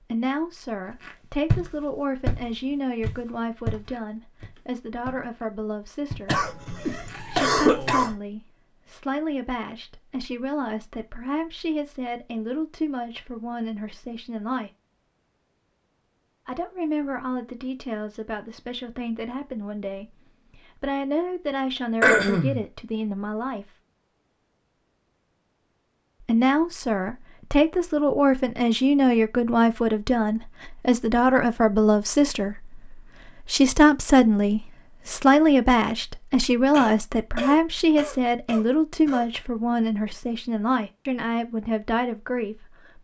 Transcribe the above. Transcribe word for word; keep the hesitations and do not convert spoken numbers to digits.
And now, sir, take this little orphan as you know your good wife would have done, as the daughter of her beloved sister." She stopped suddenly, slightly abashed, as she realized that perhaps she had said a little too much for one in her station in life. I don't remember all of the details about the special thing that happened one day, but I know that I shall never forget it to the end of my life. "And now, sir, take this little orphan as you know your good wife would have done, as the daughter of her beloved sister." She stopped suddenly, slightly abashed, as she realized that perhaps she had said a little too much for one in her station in life. And I would have died of grief,